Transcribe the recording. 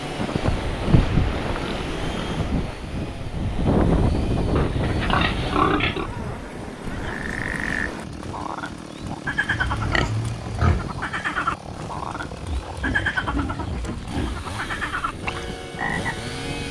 (no speech)